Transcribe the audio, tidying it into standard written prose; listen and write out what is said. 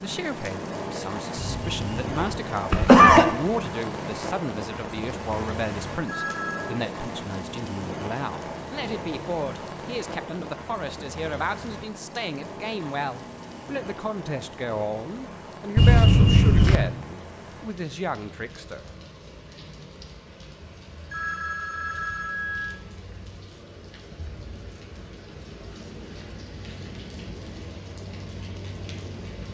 The sheriff had some suspicion that Master Carfax had more to do with the sudden visit of the erstwhile rebellious prince than that pinch-nosed gentleman would allow. "Let it be, Ford. He is captain of the foresters hereabouts and has been staying at Gamewell." "Let the contest go on, and Hubert shall shoot again with this young trickster."